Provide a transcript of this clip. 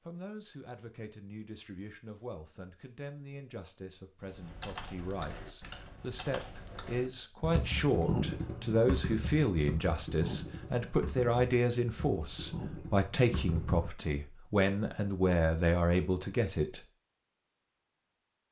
From those who advocate a new distribution of wealth and condemn the injustice of present property rights, the step is quite short to those who feel the injustice and put their ideas in force by taking property when and where they are able to get it.